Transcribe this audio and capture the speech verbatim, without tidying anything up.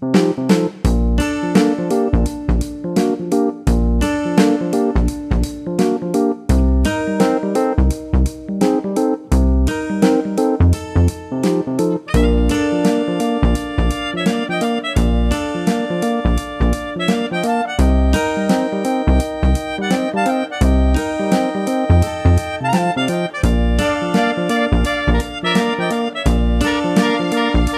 (no speech)